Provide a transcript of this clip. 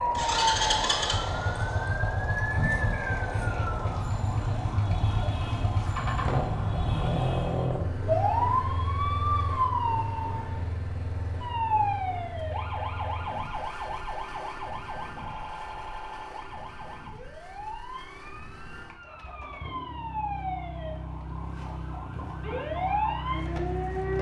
(no speech)